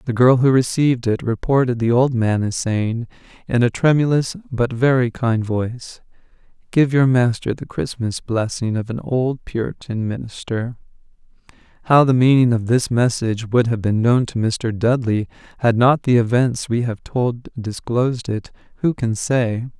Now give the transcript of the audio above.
The girl who received it reported the old man as saying, in a tremulous but very kind voice, "Give your master the Christmas blessing of an old Puritan minister." How the meaning of this message would have been known to Mr. Dudley had not the events we have told disclosed it, who can say?